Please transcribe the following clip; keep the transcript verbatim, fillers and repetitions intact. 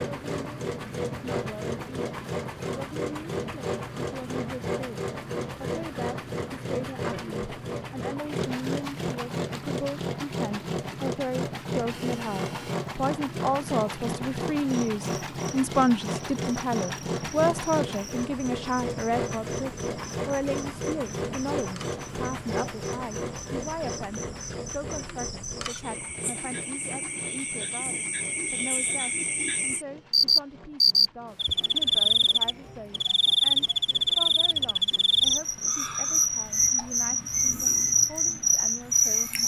Poisons of all sorts was to be freely used, in sponges dipped in tallow. Worse torture than giving a shark a red-hot prick, or a lazy steel, a knowledge, fastened up with eye, the wire fences, so constructed that the cat might find easy access into a garden, but no access, and so he torn to pieces with dogs, mid-burrow, private days, and, for very long, I hope to see every time in the United Kingdom holding its annual show of